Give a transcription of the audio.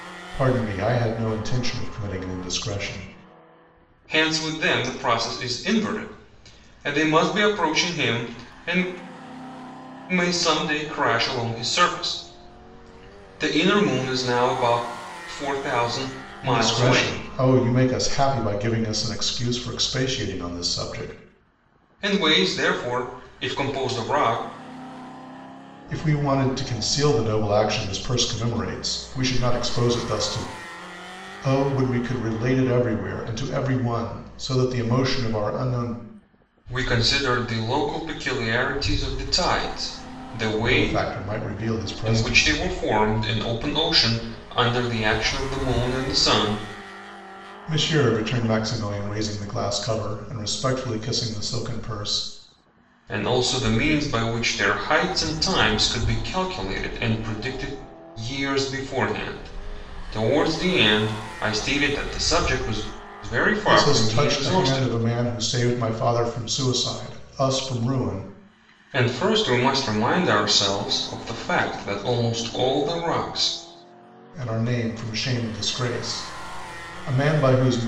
Pardon me, I had no intention of committing an indiscretion. Hence with them the process is inverted, and they must be approaching him and may someday crash along his surface. The inner moon is now about 4,000 miles away. Oh, you make us happy by giving us an excuse for expatiating on this subject. And waves, therefore, if composed of rock. If we wanted to conceal the noble action this purse commemorates, we should not expose it thus to. Oh, would we could relate it everywhere and to every one, so that the emotion of our unknown. We consider the local peculiarities of the tides, the way might reveal his presence, in which they were formed in open ocean under the action of the moon and the sun. Monsieur, returned Maximilian, raising the glass cover and respectfully kissing the silken purse. And also the means by which their heights and times could be calculated and predicted years beforehand. Towards the end, I stated that the subject was very far from being exhausted. This has touched the hand of a man who saved my father from suicide, us from ruin. And first we must remind ourselves of the fact that almost all the rocks and our name from shame and disgrace. A man by whose